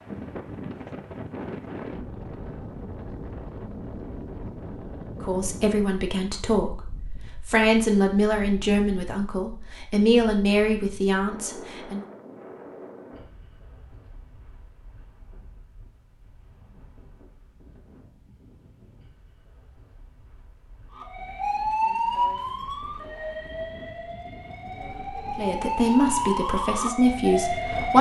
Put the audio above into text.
Of course, everyone began to talk. Franz and Ludmilla in German with Uncle, Emil and Mary with the aunts, and declared that they must be the professor's nephews.